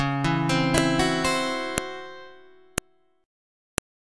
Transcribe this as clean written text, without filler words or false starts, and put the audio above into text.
(no speech)